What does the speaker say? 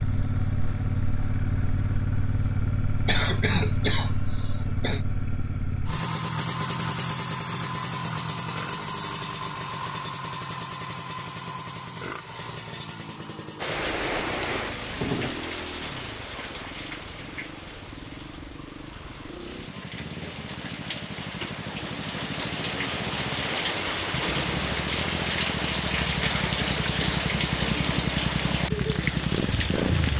(no speech)